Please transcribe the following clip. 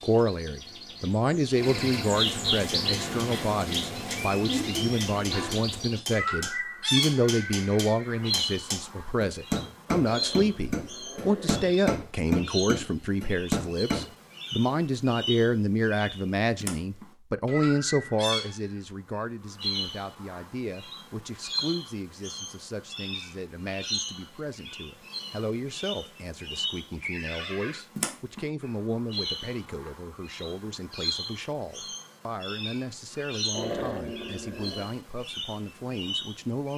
Corollary. The mind is able to regard as present external bodies by which the human body has once been affected, even though they be no longer in existence or present. I'm not sleepy. Want to stay up, came in chorus from 3 pairs of lips. The mind does not err in the mere act of imagining, but only insofar as it is regarded as being without the idea, which excludes the existence of such things as it imagines to be present to it. Hello yourself, answered a squeaking female voice, which came from a woman with a petticoat over her shoulders in place of a shawl. Fire an unnecessarily long time, as he blew valiant puffs upon the flames, which no longer